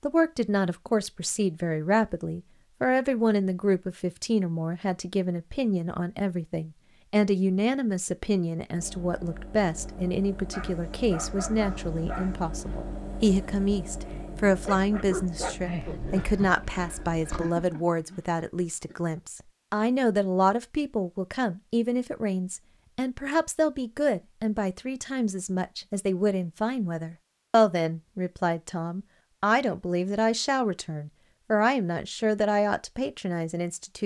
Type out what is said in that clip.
The work did not, of course, proceed very rapidly, for everyone in the group of 15 or more had to give an opinion on everything, and a unanimous opinion as to what looked best in any particular case was naturally impossible. He had come east for a flying business trip and could not pass by his beloved wards without at least a glimpse. I know that a lot of people will come, even if it rains, and perhaps they'll be good and buy 3 times as much as they would in fine weather. Well then, replied Tom, I don't believe that I shall return, for I am not sure that I ought to patronize an institution